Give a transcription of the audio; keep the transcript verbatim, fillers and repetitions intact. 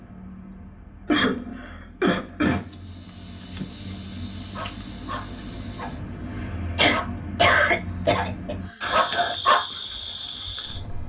(no speech)